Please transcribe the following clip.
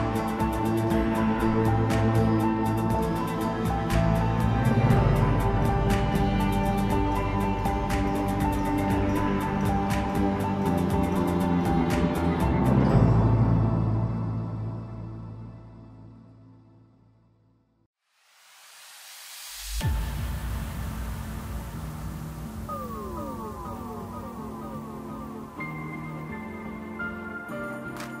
(no speech)